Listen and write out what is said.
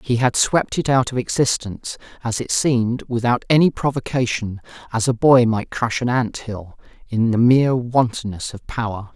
He had swept it out of existence, as it seemed, without any provocation, as a boy might crush an ant-hill, in the mere wantonness of power.